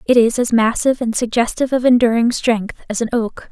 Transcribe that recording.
It is as massive and suggestive of enduring strength as an oak.